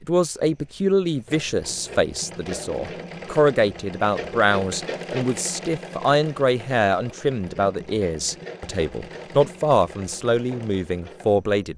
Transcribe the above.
It was a peculiarly vicious face that he saw, corrugated about the brows, and with stiff iron-grey hair untrimmed about the ears. A table, not far from the slowly moving four-bladed